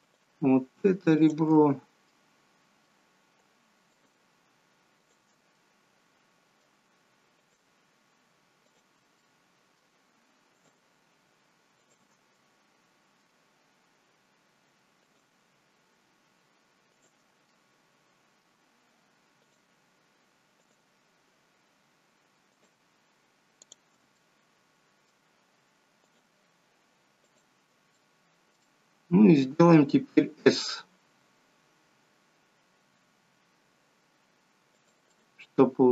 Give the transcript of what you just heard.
Вот это ребро. Ну и сделаем теперь S. Что получилось?